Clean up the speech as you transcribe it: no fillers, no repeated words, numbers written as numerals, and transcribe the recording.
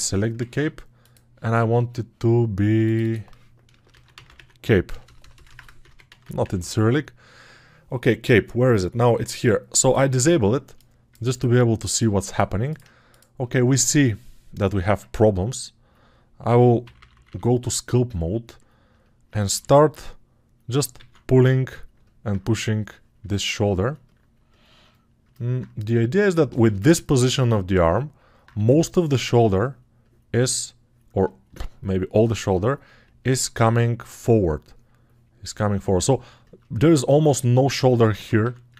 select the cape, and I want it to be cape, not in Cyrillic. Okay, cape, where is it? Now it's here. So I disable it just to be able to see what's happening. Okay, we see that we have problems. I will go to sculpt mode and start just pulling and pushing this shoulder. The idea is that with this position of the arm, most of the shoulder is, or maybe all the shoulder, is coming forward. So there is almost no shoulder here